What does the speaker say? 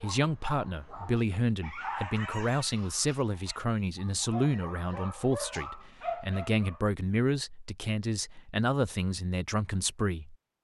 His young partner, Billy Herndon, had been carousing with several of his cronies in a saloon around on 4th Street, and the gang had broken mirrors, decanters, and other things in their drunken spree.